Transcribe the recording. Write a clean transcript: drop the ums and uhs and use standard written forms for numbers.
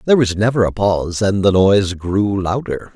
There was never a pause, and the noise grew louder.